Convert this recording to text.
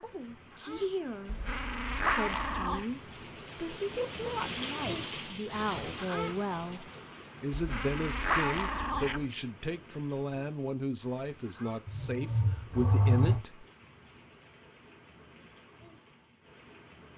"Oh dear," said Fanny, "but he did not like the owl very well." "Is it then a sin that we should take from the land one whose life is not safe within it?"